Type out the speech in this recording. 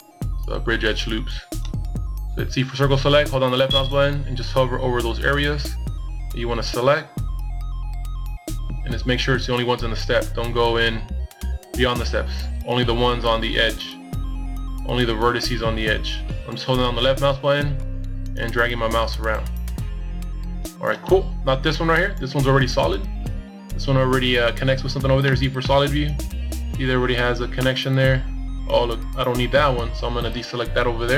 bridge edge loops. So let's see, for circle select, hold down the left mouse button and just hover over those areas that you want to select. And just make sure it's the only ones in the step. Don't go in beyond the steps. Only the ones on the edge. Only the vertices on the edge. I'm just holding down the left mouse button and dragging my mouse around. Alright, cool. Not this one right here. This one's already solid. This one already connects with something over there. See, for solid view. See, there already has a connection there. Oh look, I don't need that one, so I'm going to deselect that over there.